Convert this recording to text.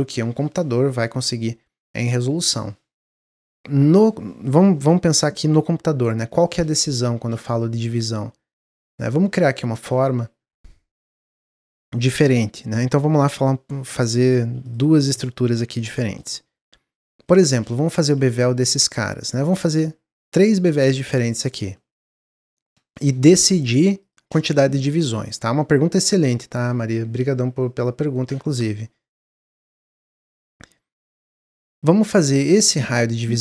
do que um computador vai conseguir em resolução. Vamos pensar aqui no computador, né? Qual que é a decisão quando eu falo de divisão? Vamos criar aqui uma forma diferente, né? Então vamos lá fazer duas estruturas aqui diferentes. Por exemplo, vamos fazer o bevel desses caras, né? Vamos fazer 3 bevels diferentes aqui. E decidir a quantidade de divisões, tá? Uma pergunta excelente, tá, Maria? Obrigadão pela pergunta, inclusive. Vamos fazer esse raio de divisão